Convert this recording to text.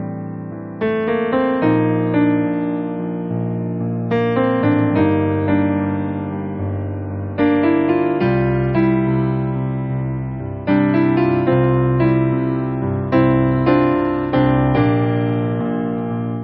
(no speech)